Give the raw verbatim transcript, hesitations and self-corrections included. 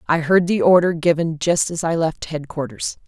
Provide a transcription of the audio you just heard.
I heard the order given just as I left headquarters.